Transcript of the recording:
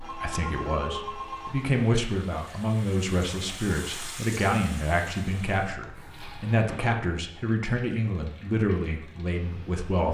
I think it was. It became whispered about among those restless spirits that a galleon had actually been captured, and that the captors had returned to England literally laden with wealth.